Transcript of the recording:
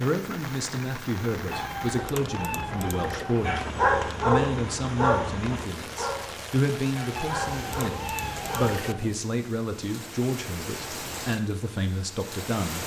The Reverend Mr. Matthew Herbert was a clergyman from the Welsh border, a man of some note and influence, who had been the personal friend both of his late relative George Herbert and of the famous Dr. Donne,